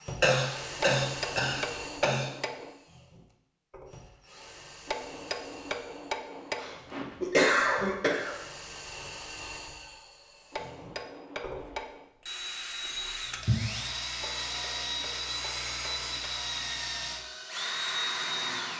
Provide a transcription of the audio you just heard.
(no speech)